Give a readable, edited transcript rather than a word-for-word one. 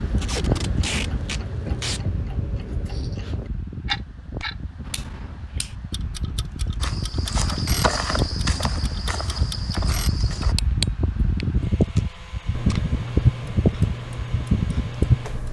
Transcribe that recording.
(no speech)